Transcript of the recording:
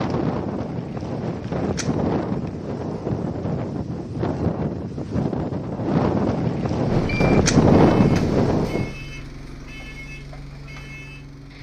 (no speech)